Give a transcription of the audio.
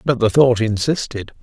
But the thought insisted.